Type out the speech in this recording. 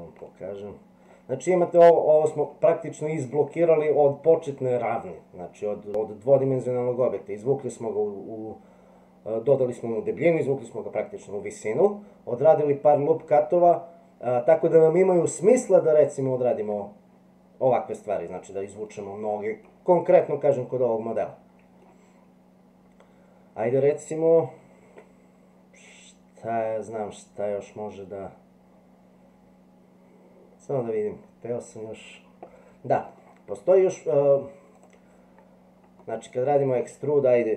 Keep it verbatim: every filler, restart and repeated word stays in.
Pokažem. Znači imate ovo, ovo smo praktično izblokirali od početne ravne, znači od, od dvodimenzionalnog objekta. Izvukli smo ga u, u dodali smo mu debljinu, izvukli smo ga praktično u visinu, odradili par loop cutova, a, tako da nam imaju smisla da recimo odradimo ovakve stvari, znači da izvučemo noge, konkretno kažem kod ovog modela. Ajde recimo, šta ja znam šta još može da... Samo da vidim, teo sam još... Da, postoji još... Uh, znači kad radimo extrude, ajde,